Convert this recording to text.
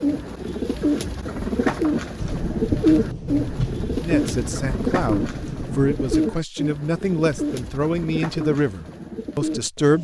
Ned, said St. Cloud, for it was a question of nothing less than throwing me into the river. Most disturbed